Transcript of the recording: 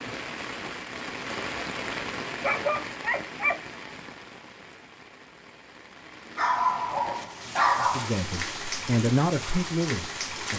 Example, and a knot of pink lilies